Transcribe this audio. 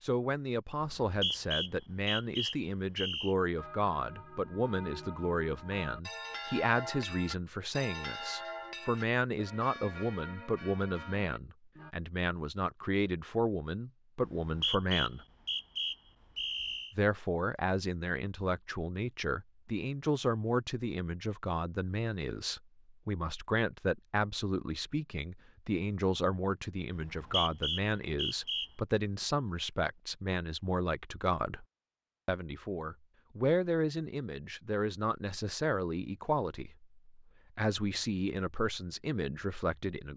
So when the apostle had said that man is the image and glory of God, but woman is the glory of man, he adds his reason for saying this. For man is not of woman, but woman of man, and man was not created for woman, but woman for man. Therefore, as in their intellectual nature, the angels are more to the image of God than man is, we must grant that, absolutely speaking, the angels are more to the image of God than man is, but that in some respects man is more like to God. 74. Where there is an image, there is not necessarily equality. As we see in a person's image reflected in a